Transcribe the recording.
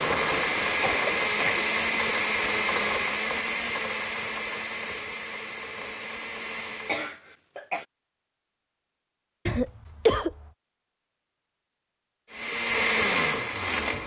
(no speech)